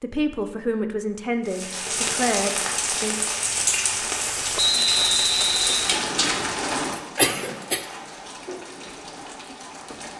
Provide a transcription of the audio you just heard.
The people for whom it was intended declared